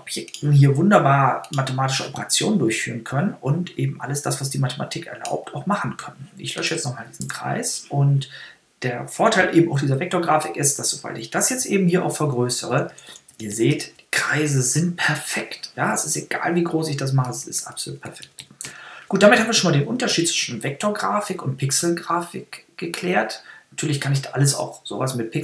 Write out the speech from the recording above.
Objekten hier wunderbar mathematische Operationen durchführen können und eben alles das, was die Mathematik erlaubt, auch machen können. Ich lösche jetzt nochmal diesen Kreis und der Vorteil eben auch dieser Vektorgrafik ist, dass sobald ich das jetzt eben hier auch vergrößere, ihr seht, die Kreise sind perfekt. Ja, es ist egal, wie groß ich das mache, es ist absolut perfekt. Gut, damit haben wir schon mal den Unterschied zwischen Vektorgrafik und Pixelgrafik geklärt. Natürlich kann ich da alles auch sowas mit